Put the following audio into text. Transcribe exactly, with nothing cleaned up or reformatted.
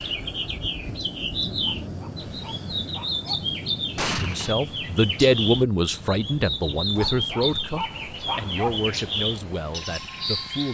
Himself, the dead woman was frightened at the one with her throat cut, and your worship knows well that the fool